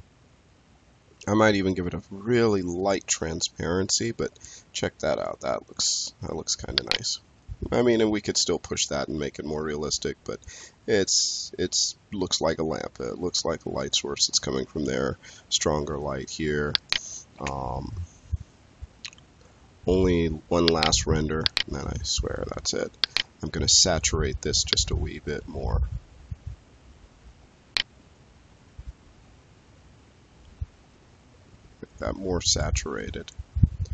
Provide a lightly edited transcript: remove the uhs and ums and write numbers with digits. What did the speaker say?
I might even give it a really light transparency, but check that out. That looks kind of nice. I mean, and we could still push that and make it more realistic, but it looks like a lamp. It looks like a light source that's coming from there. Stronger light here. Only one last render, and then I swear that's it. I'm going to saturate this just a wee bit more. Make that more saturated.